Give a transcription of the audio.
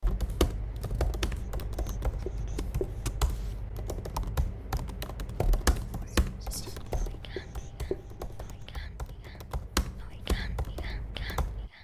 (no speech)